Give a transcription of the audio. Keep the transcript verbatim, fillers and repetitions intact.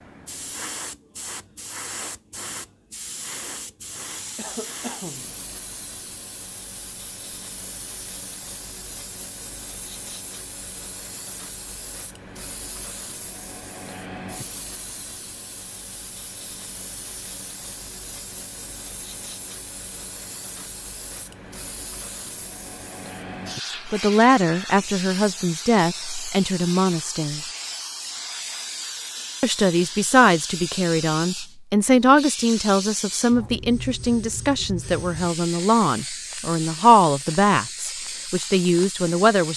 But the latter, after her husband's death, entered a monastery. There are studies besides to be carried on, and Saint Augustine tells us of some of the interesting discussions that were held on the lawn, or in the hall of the baths, which they used when the weather was